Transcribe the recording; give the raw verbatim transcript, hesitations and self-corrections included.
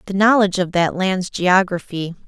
The knowledge of that land's geography